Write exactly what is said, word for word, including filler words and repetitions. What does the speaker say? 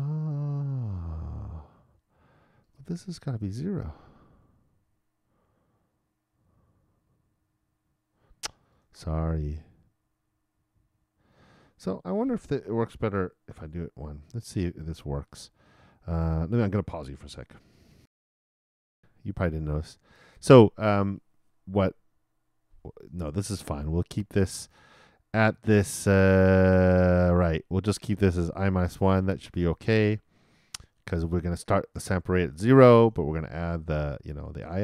Oh, but this has got to be zero. Sorry. So I wonder if the, it works better if I do it one. Let's see if this works. Uh, I'm going to pause you for a sec. You probably didn't notice. So um, what? No, this is fine. We'll keep this at this. Uh, right. We'll just keep this as I minus one. That should be okay. Because we're going to start the sample rate at zero, but we're going to add the, you know, the I